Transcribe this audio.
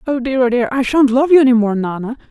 Oh dear, I shan't love you any more, Nana.